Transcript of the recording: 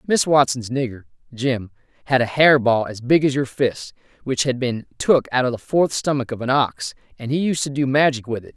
Miss Watson's nigger, Jim, had a hairball as big as your fist, which had been took out of the fourth stomach of an ox, and he used to do magic with it.